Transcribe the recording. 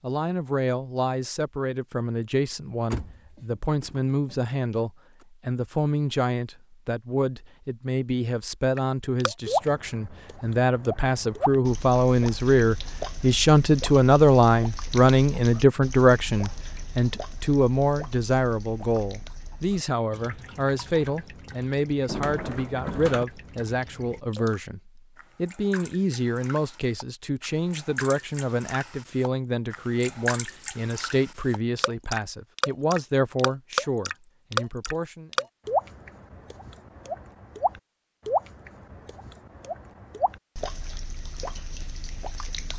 A line of rail lies separated from an adjacent one, the pointsman moves a handle, and the foaming giant, that would, it may be, have sped on to his destruction, and that of the passive crew who follow in his rear, is shunted to another line running in a different direction, and to a more desirable goal. These, however, are as fatal, and may be as hard to be got rid of as actual aversion. It being easier in most cases to change the direction of an active feeling than to create one in a state previously passive. It was, therefore, sure, and in proportion